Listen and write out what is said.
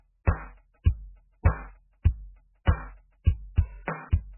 (no speech)